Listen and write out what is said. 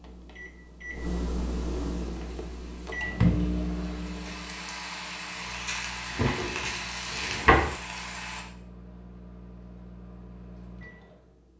(no speech)